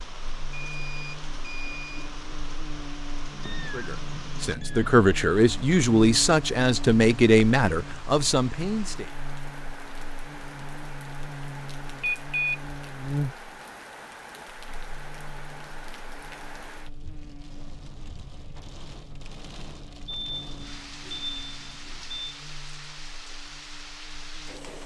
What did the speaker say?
Since the curvature is usually such as to make it a matter of some painstaking.